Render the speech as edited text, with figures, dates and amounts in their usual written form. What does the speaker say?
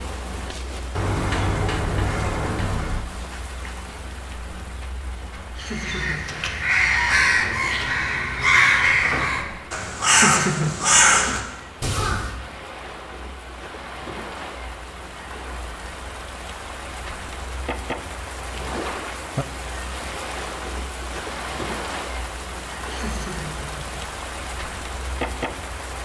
(no speech)